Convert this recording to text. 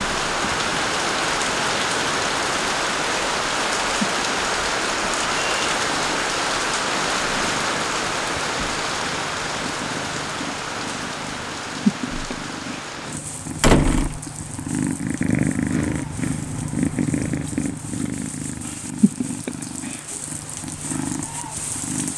(no speech)